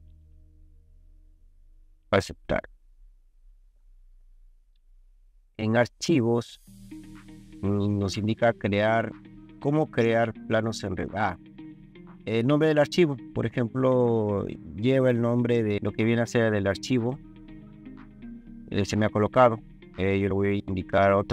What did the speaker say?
Aceptar. En archivos nos indica cómo crear planos en Revit. El nombre del archivo, por ejemplo, lleva el nombre de lo que viene a ser del archivo. Se me ha colocado. Yo le voy a indicar otro